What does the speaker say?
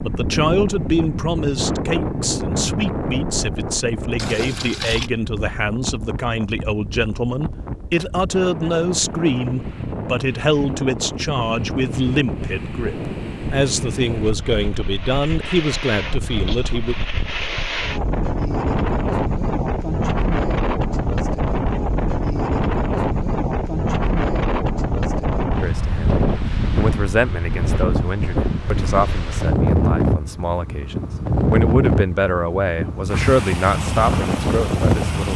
but the child had been promised cakes and sweetmeats if it safely gave the egg into the hands of the kindly old gentleman. It uttered no scream, but it held to its charge with limpid grip. As the thing was going to be done, he was glad to feel that he would... and with resentment against those who injured him, which has often beset me in life on small occasions. When it would have been better away, was assuredly not stopping its growth by this little